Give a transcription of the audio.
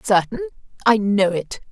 certain? I know it.